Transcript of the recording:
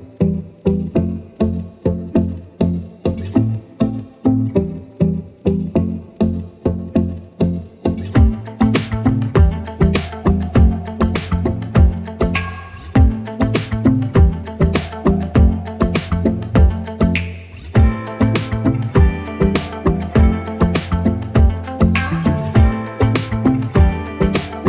(no speech)